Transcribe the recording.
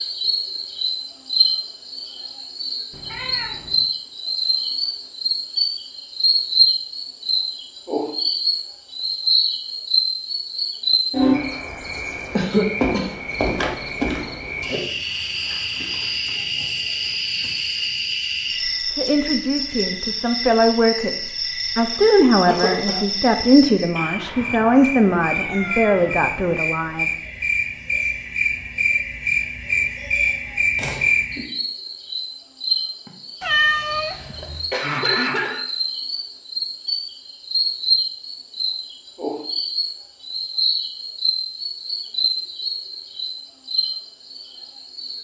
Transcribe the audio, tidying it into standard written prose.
Oh. To introduce him to some fellow workers. As soon, however, as he stepped into the marsh, he fell into the mud and barely got through it alive. Oh.